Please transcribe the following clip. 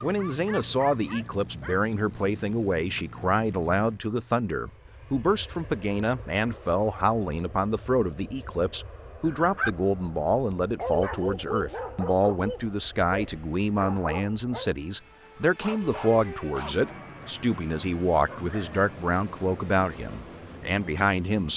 When Inzana saw the eclipse bearing her plaything away, she cried aloud to the thunder, who burst from Pegāna and fell howling upon the throat of the eclipse, who dropped the golden ball and let it fall towards earth. The ball went through the sky to gleam on lands and cities. There came the fog towards it, stooping as he walked with his dark brown cloak about him, and behind him